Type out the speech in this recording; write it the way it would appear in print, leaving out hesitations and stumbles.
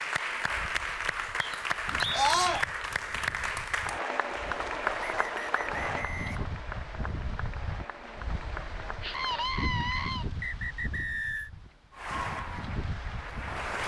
(no speech)